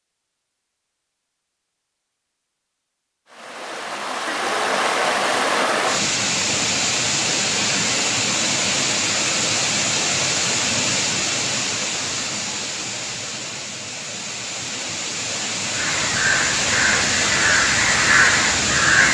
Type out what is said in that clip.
(no speech)